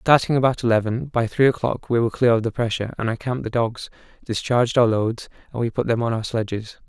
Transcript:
Starting about 11, by 3 o'clock we were clear of the pressure and I camped the dogs, discharged our loads, and we put them on our sledges.